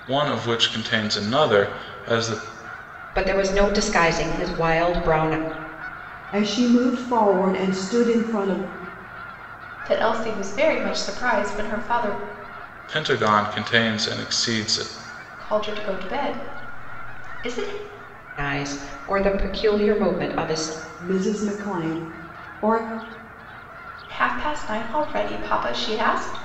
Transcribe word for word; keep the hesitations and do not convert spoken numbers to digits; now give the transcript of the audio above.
one of which contains another, as the... But there was no disguising his wild brown eye. As she moved forward and stood in front of... That Elsie was very much surprised when her father... Pentagon contains and exceeds it. Called her to go to bed. Is it eyes, or the peculiar movement of his... Missus McLean, or... Half past nine already, Papa, she asked.